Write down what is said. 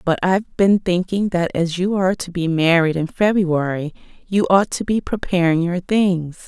But I've been thinking that as you are to be married in February, you ought to be preparing your things.